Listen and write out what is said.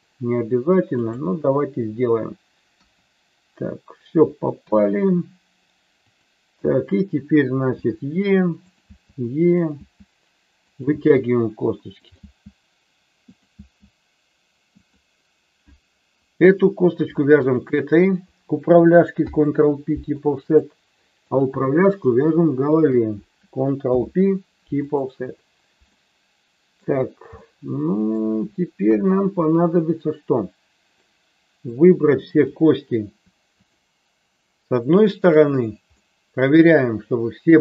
Не обязательно, но давайте сделаем. Так, все попали. Так, и теперь, значит, вытягиваем косточки. Эту косточку вяжем к этой, к управляшке, Ctrl-P, Keep Offset, а управляшку вяжем к голове, Ctrl-P, Keep Offset. Так, ну, теперь нам понадобится что? Выбрать все кости с одной стороны. Проверяем, чтобы все